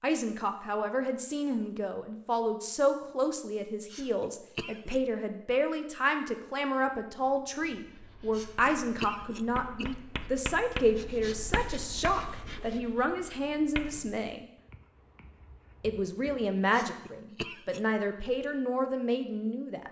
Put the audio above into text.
Eisenkopf, however, had seen him go, and followed so closely at his heels that Peter had barely time to clamber up a tall tree, where Eisenkopf could not reach. The sight gave Peter such a shock that he wrung his hands in dismay. It was really a magic ring, but neither Peter nor the maiden knew that.